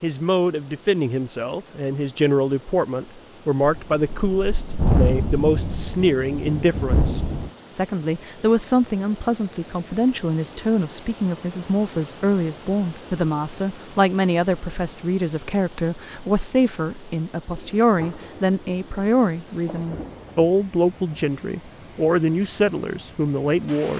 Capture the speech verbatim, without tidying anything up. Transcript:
His mode of defending himself and his general deportment were marked by the coolest, nay, the most sneering indifference. Secondly, there was something unpleasantly confidential in his tone of speaking of Missus Morfer's earliest bond. But the master, like many other professed readers of character, was safer in a posteriori than a priori reasoning. Old local gentry, or the new settlers whom the late war